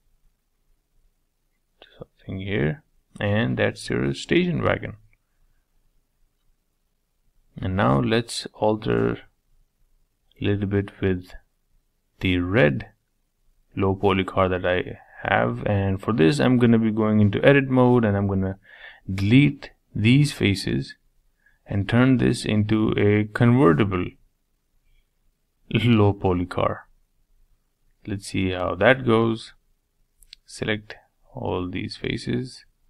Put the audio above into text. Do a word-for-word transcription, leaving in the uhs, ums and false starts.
something here, and that's your station wagon. And now let's alter a little bit with the red low poly car that I have, and for this I'm going to be going into edit mode, and I'm going to delete these faces and turn this into a convertible low poly car. Let's see how that goes. Select all these faces